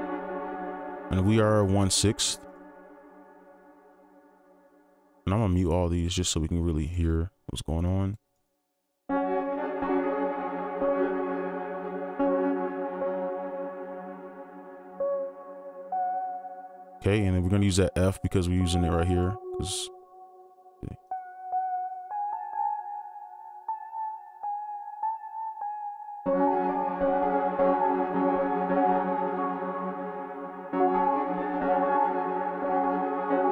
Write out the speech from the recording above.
And we are 1/6. And I'm gonna mute all these just so we can really hear what's going on. Okay, and then we're gonna use that F because we're using it right here. Because